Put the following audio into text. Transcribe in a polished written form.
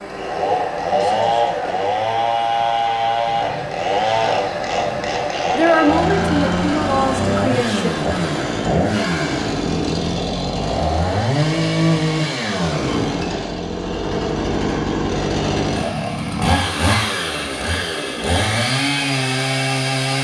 There are moments in the Puma walls to create shipwreck.